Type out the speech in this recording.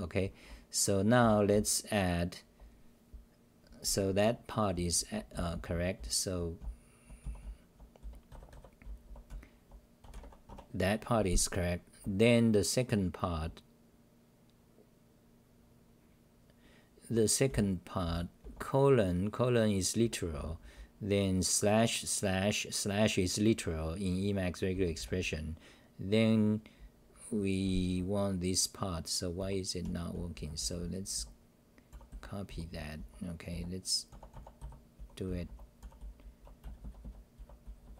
Okay, so now let's add. So that part is correct. So that part is correct. Then the second part. colon is literal. Then slash is literal in Emacs regular expression. Then we want this part. So why is it not working? So let's copy that. Okay, let's do it.